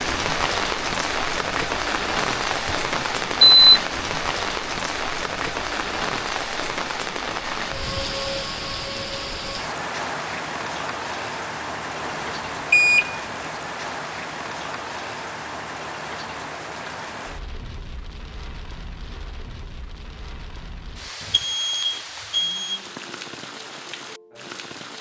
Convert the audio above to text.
(no speech)